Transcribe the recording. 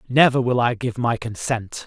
Never will I give my consent.